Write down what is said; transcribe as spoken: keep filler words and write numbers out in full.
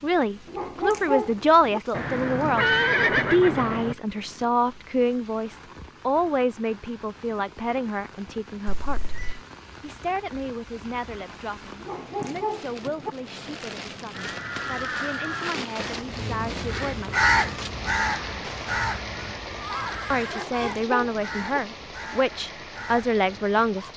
Really, Clover was the jolliest little thing in the world. These eyes and her soft, cooing voice always made people feel like petting her and taking her part. He stared at me with his nether lip dropping, and looked so willfully stupid at the sudden that it came into my head that he desired to avoid my sight. Sorry to say, they ran away from her, which, as her legs were longest,